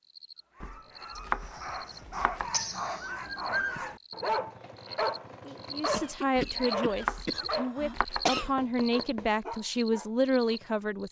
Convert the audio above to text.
He used to tie it to a joist and whip upon her naked back till she was literally covered with